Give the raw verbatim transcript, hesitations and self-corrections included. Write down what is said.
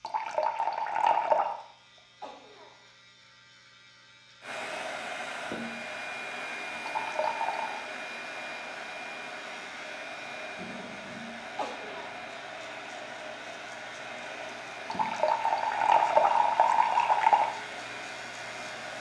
(no speech)